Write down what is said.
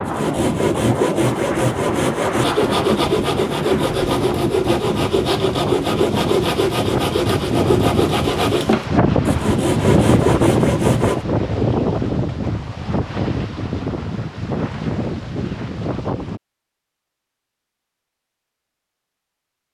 (no speech)